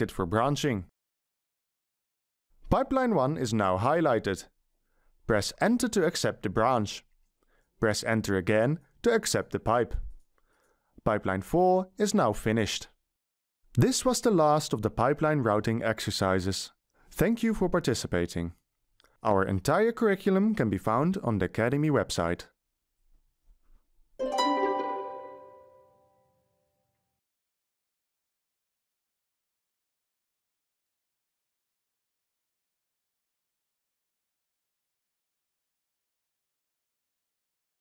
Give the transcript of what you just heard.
selected for branching. Pipeline 1 is now highlighted. Press Enter to accept the branch. Press Enter again to accept the pipe. Pipeline 4 is now finished. This was the last of the pipeline routing exercises. Thank you for participating. Our entire curriculum can be found on the Academy website.